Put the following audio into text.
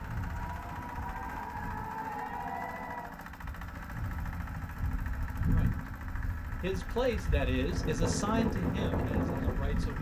His place, that is assigned to him as a rights of